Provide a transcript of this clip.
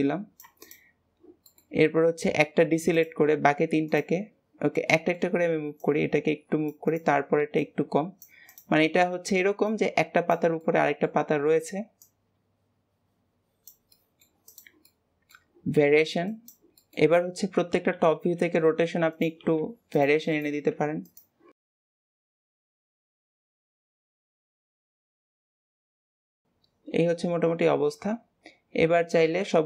দিলাম। এরপর হচ্ছে একটা ডিসিলেক্ট করে বাকি তিনটাকে ওকে একটা একটা করে আমি মুভ করি, এটাকে একটু মুভ করি, তারপর এটা একটু কম, মানে এটা হচ্ছে এরকম যে একটা পাতার উপরে আরেকটা পাতা রয়েছে। ভ্যারিয়েশন, এবার হচ্ছে প্রত্যেকটা টপ ভিউ থেকে রোটেশন আপনি একটু ভ্যারিয়েশন এনে দিতে পারেন। এই হচ্ছে মোটামুটি অবস্থা। এবার চাইলে সব